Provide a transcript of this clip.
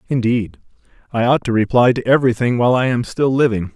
Indeed, I ought to reply to everything while I am still living,